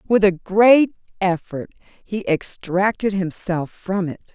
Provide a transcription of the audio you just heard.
With a great effort, he extracted himself from it.